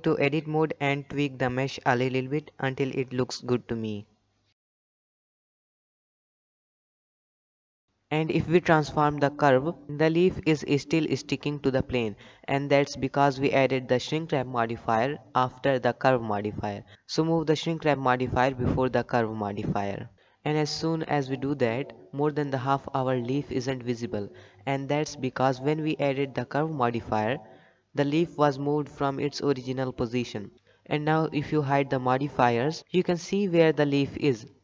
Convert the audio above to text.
to edit mode and tweak the mesh a little bit until it looks good to me. And if we transform the curve, the leaf is still sticking to the plane, and that's because we added the shrink wrap modifier after the curve modifier. So move the shrink wrap modifier before the curve modifier. And as soon as we do that, more than the half our leaf isn't visible, and that's because when we added the curve modifier, the leaf was moved from its original position. And now if you hide the modifiers, you can see where the leaf is.